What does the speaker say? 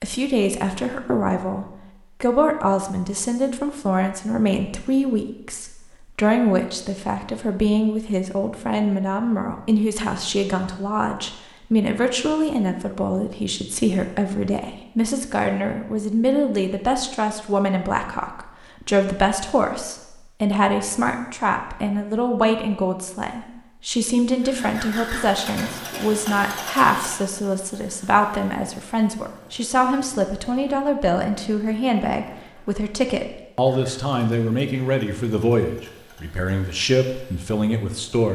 A few days after her arrival, Gilbert Osmond descended from Florence and remained 3 weeks, during which the fact of her being with his old friend Madame Merle, in whose house she had gone to lodge, made it virtually inevitable that he should see her every day. Mrs. Gardiner was admittedly the best-dressed woman in Black Hawk, drove the best horse, and had a smart trap and a little white and gold sled. She seemed indifferent to her possessions, was not half so solicitous about them as her friends were. She saw him slip a $20 bill into her handbag with her ticket. All this time they were making ready for the voyage, repairing the ship and filling it with stores.